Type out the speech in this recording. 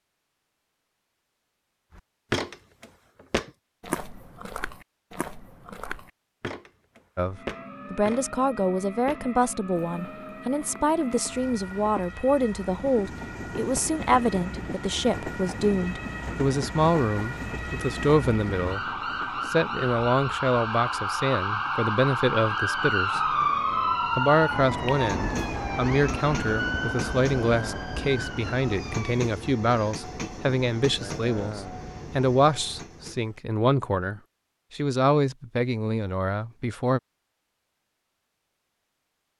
Brenda's cargo was a very combustible one, and in spite of the streams of water poured into the hold, it was soon evident that the ship was doomed. It was a small room with a stove in the middle, set in a long shallow box of sand for the benefit of the spitters. A bar across one end, a mere counter with a sliding glass case behind it containing a few bottles having ambitious labels, and a wash sink in one corner. She was always begging Leonora before